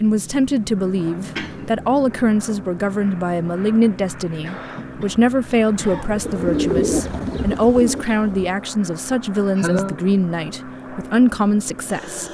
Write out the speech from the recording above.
and was tempted to believe that all occurrences were governed by a malignant destiny, which never failed to oppress the virtuous, and always crowned the actions of such villains as the Green Knight with uncommon success.